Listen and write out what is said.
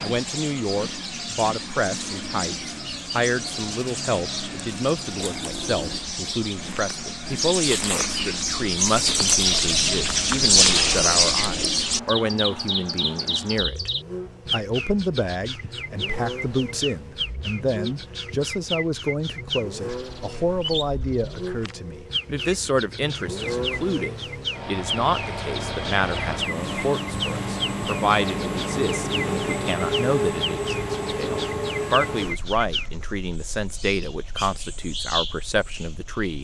I went to New York, bought a press and types, hired some little help, but did most of the work myself, including the press work. He fully admits that the tree must continue to exist even when we shut our eyes, or when no human being is near it. I opened the bag and packed the boots in, and then, just as I was going to close it, a horrible idea occurred to me. But if this sort of interest is included, it is not the case that matter has no importance for us, provided it exists even if we cannot know that it exists in detail. Berkeley was right in treating the sense data which constitutes our perception of the tree